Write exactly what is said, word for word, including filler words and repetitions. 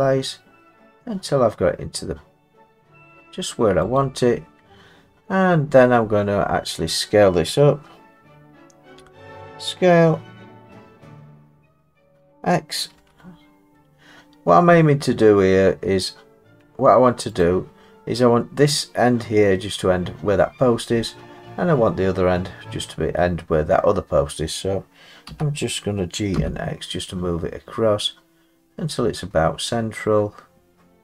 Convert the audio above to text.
place until I've got it into the just where I want it, and then I'm going to actually scale this up. Scale X. What I'm aiming to do here is, what I want to do is I want this end here just to end where that post is, and I want the other end just to be end where that other post is. So I'm just going to G and X just to move it across until it's about central.